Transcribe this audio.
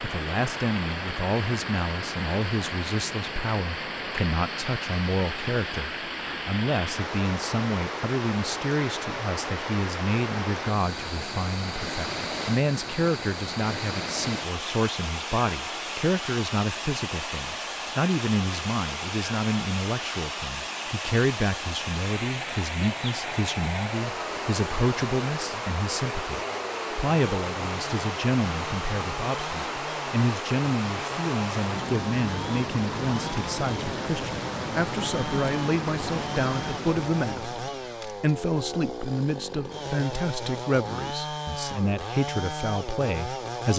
But the last enemy, with all his malice and all his resistless power, cannot touch our moral character, unless it be in some way utterly mysterious to us that he is made under God to refine and perfect it. A man's character does not have its seat or source in his body. Character is not a physical thing, not even in his mind. It is not an intellectual thing. He carried back his humility, his meekness, his humanity, his approachableness, and his sympathy. Pliable, at least, is a gentleman compared with Obstinate, and his gentlemanly feelings and his good manners make him at once take sides with Christian. After supper I laid myself down at the foot of the mast, and fell asleep in the midst of fantastic reveries. And that hatred of foul play has